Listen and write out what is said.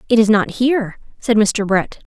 "It is not here," said Mr. Brett.